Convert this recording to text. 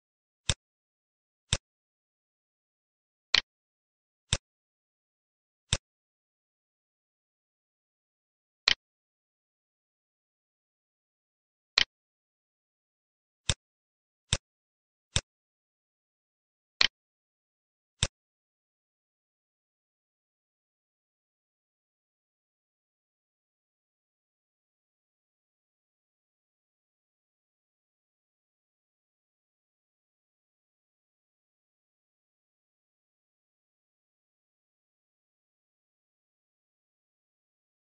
(no speech)